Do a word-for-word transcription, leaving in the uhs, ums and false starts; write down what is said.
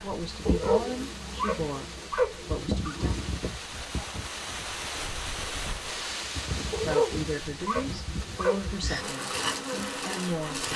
What was to be borne, she bore. What was to be done felt either her duties or her suffering, and more.